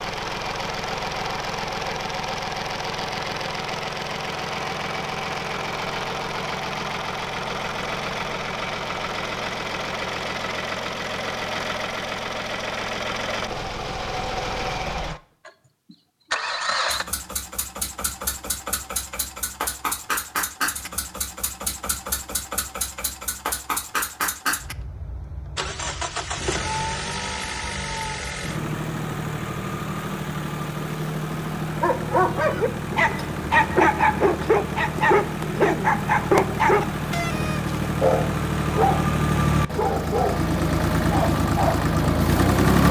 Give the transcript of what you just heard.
(no speech)